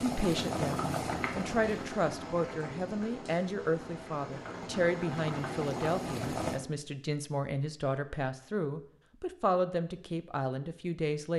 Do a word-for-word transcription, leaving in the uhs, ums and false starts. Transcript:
Be patient, therefore, and try to trust both your heavenly and your earthly Father. Tarried behind in Philadelphia, as Mister Dinsmore and his daughter passed through, but followed them to Cape Island a few days later.